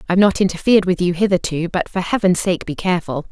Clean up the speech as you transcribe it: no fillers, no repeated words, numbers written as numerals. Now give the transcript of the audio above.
I've not interfered with you hitherto, but for heaven's sake be careful.